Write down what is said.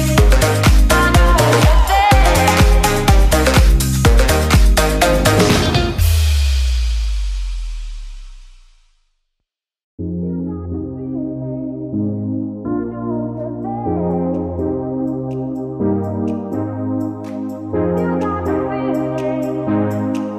(no speech)